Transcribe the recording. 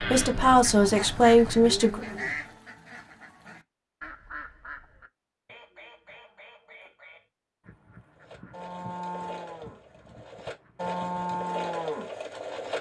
Mr. Palliser was explaining to Mr.